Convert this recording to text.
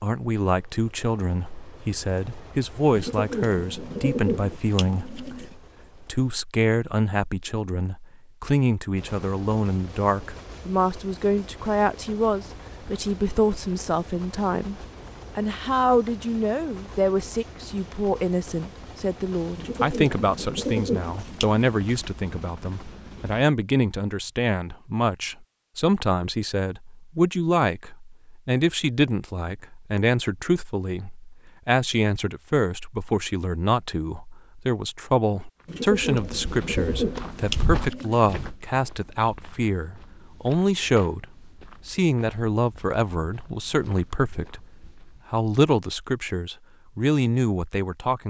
"Aren't we like two children?" he said, his voice, like hers, deepened by feeling. Two scared, unhappy children, clinging to each other alone in the dark. The master was going to cry out he was, but he bethought himself in time. "And how did you know there were 6, you poor innocent?" said the Lord. "I think about such things now, though I never used to think about them, and I am beginning to understand much. Sometimes," he said, "would you like?" And if she didn't like, and answered truthfully, as she answered at first before she learned not to, there was trouble. Assertion of the Scriptures that perfect love casteth out fear only showed, seeing that her love for Everard was certainly perfect, how little the Scriptures really knew what they were talking